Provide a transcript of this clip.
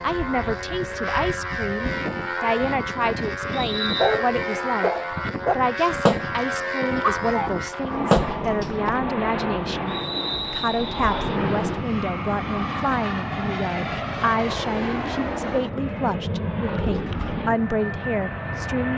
I had never tasted ice cream. Diana tried to explain what it was like, but I guess ice cream is one of those things that are beyond imagination. Cato taps on the west window brought him flying from the yard, eyes shining, cheeks faintly flushed with pink, unbraided hair streaming